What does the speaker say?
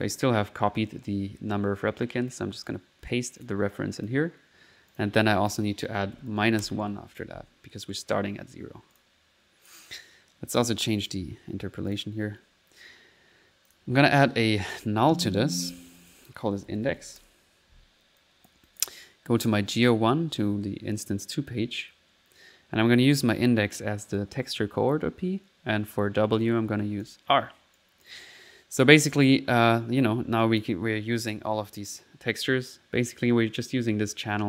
I still have copied the number of replicants, so I'm just going to paste the reference in here. And then I also need to add -1 after that, because we're starting at 0. Let's also change the interpolation here. I'm going to add a null to this. I'll call this index. Go to my Geo1 to the instance2 page. And I'm going to use my index as the texture coorder P. And for W, I'm going to use R. So basically, you know, now we're using all of these textures. Basically, we're just using this channel